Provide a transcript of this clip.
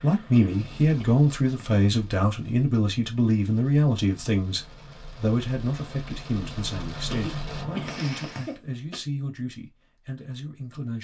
Like Mimi, he had gone through the phase of doubt and inability to believe in the reality of things, though it had not affected him to the same extent. Quite free to act as you see your duty, and as your inclination